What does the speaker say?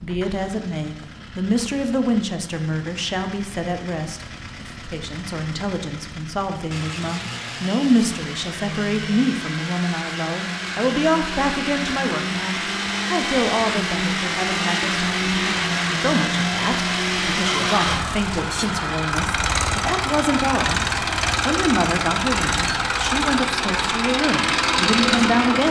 Be it as it may, the mystery of the Winchester murder shall be set at rest. If patience or intelligence can solve the enigma, no mystery shall separate me from the woman I love. I will be off back again to my work now. I feel all the better for having had this time. So much of that, because she has often fainted since her illness. But that wasn't all. When your mother got her leave, she went upstairs to her room and didn't come down again.